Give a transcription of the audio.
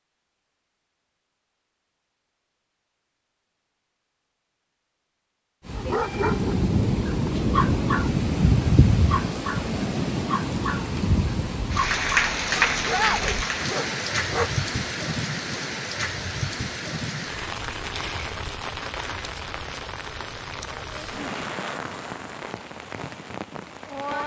(no speech)